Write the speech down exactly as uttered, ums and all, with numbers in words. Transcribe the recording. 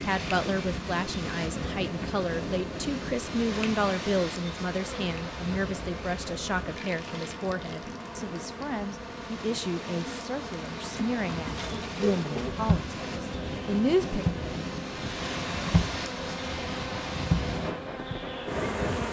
Tad Butler, with flashing eyes and heightened color, laid two crisp new one-dollar bills in his mother's hand and nervously brushed a shock of hair from his forehead. To his friend, he issued a circular sneering at women in politics. The newspaper